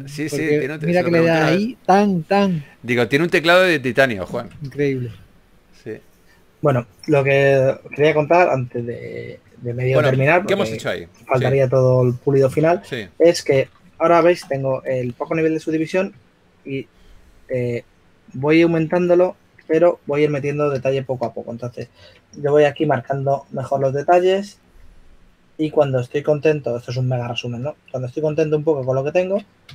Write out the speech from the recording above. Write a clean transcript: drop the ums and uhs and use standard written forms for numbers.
Sí, sí, tiene mira que le da ahí, tan. Digo, tiene un teclado de titanio, Juan. Increíble. Sí. Bueno, lo que quería contar antes de medio terminar, ¿qué hemos hecho ahí? Faltaría todo el pulido final, es que ahora veis, tengo el poco nivel de subdivisión y voy aumentándolo, pero voy a ir metiendo detalle poco a poco. Entonces, yo voy aquí marcando mejor los detalles y cuando estoy contento, esto es un mega resumen, ¿no? Cuando estoy contento un poco con lo que tengo,